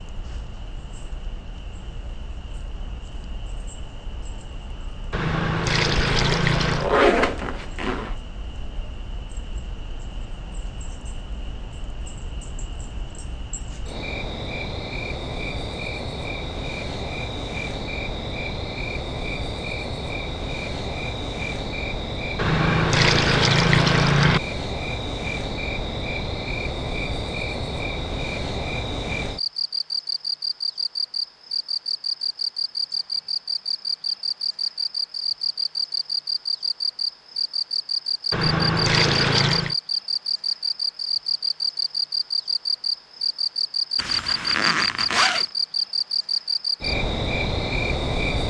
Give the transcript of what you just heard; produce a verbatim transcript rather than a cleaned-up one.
(no speech)